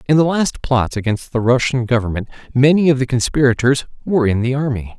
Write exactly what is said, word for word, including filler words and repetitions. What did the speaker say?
In the last plots against the Russian government, many of the conspirators were in the army.